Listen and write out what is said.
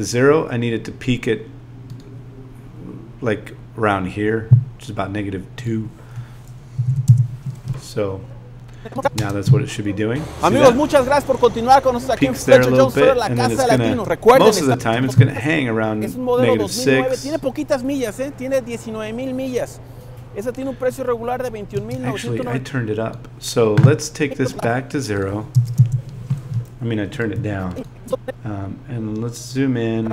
0, I need it to peak at like around here, which is about -2. So now that's what it should be doing. Amigos, muchas gracias por continuar con nosotros aquí en Fletcher Jones Solar, la casa de latinos. Recuerden, most of the time it's going to hang around -6. Tiene poquitas millas, tiene 19,000 millas. Esa tiene un precio regular de 21,990. Actually, I turned it up. So let's take this back to 0. I mean, I turned it down. And let's zoom in.